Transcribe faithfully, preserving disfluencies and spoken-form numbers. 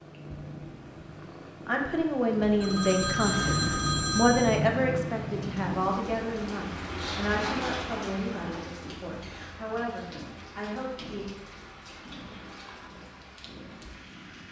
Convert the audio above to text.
I'm putting away money in the bank constantly, more than I ever expected to have altogether in life, and I shall not trouble anybody for support. However, I hope to be...